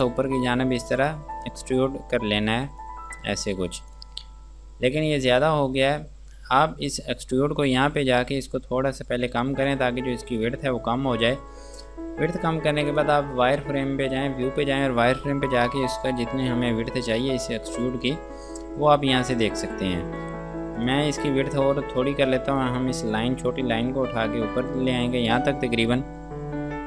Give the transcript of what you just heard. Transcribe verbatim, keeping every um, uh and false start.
ऊपर की जानिब इस तरह एक्सट्रूड कर लेना है, ऐसे कुछ। लेकिन ये ज़्यादा हो गया है, आप इस एक्सट्रूड को यहाँ पे जाके इसको थोड़ा सा पहले कम करें ताकि जो इसकी विड्थ है वो कम हो जाए। विड्थ कम करने के बाद आप वायर फ्रेम पे जाएं, व्यू पे जाएं और वायर फ्रेम पे जाके इसका जितनी हमें विड्थ चाहिए इस एक्सट्रूड की वो आप यहाँ से देख सकते हैं। मैं इसकी विड्थ और थोड़ी कर लेता हूँ। हम इस लाइन छोटी लाइन को उठा के ऊपर ले आएंगे यहाँ तक तकरीबन।